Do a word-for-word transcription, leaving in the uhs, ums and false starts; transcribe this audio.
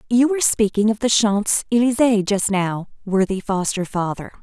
You were speaking of the Champs-Élysées just now, worthy foster father.